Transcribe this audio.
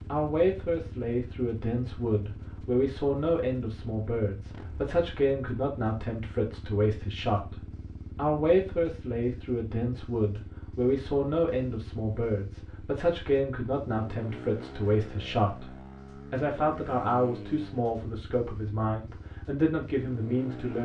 Our way first lay through a dense wood, where we saw no end of small birds, but such game could not now tempt Fritz to waste his shot. Our way first lay through a dense wood, where we saw no end of small birds, but such game could not now tempt Fritz to waste his shot. As I felt that our hour was too small for the scope of his mind, and did not give him the means to learn